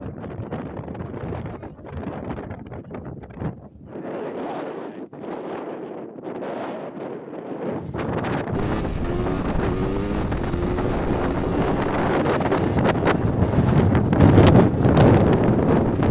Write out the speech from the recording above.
(no speech)